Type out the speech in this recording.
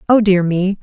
Oh dear me,